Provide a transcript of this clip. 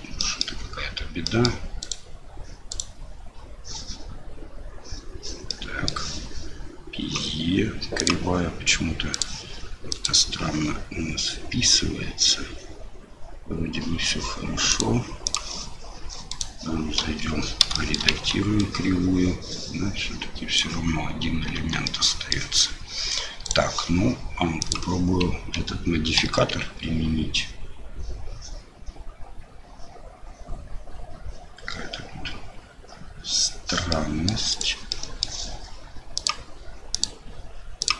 Какая-то беда. Так. Пизье кривая почему-то как-то странно у нас вписывается. Вроде бы все хорошо. Зайдем, редактируем кривую. Но все-таки все равно один элемент остается. Так, ну, попробую этот модификатор применить. Какая-то тут странность.